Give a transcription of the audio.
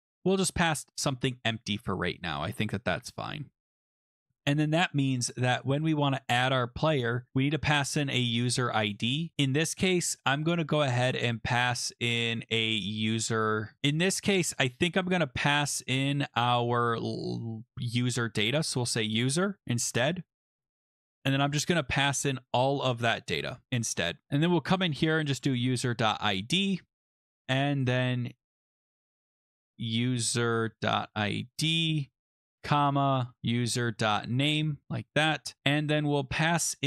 We'll just pass something empty for right now. I think that that's fine. And then that means that when we want to add our player, we need to pass in a user ID. In this case, I'm going to go ahead and pass in a user. In this case, I think I'm going to pass in our user data. So we'll say user instead. And then I'm just going to pass in all of that data instead. And then we'll come in here and just do user.id and then user.id, comma, user.name, like that. And then we'll pass